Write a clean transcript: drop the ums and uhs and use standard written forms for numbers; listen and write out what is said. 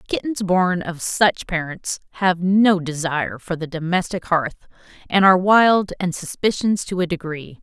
Kittens born of such parents have no desire for the domestic hearth and are wild and suspicious to a degree.